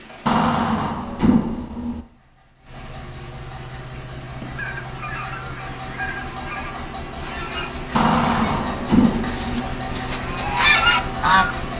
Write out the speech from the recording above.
Ah,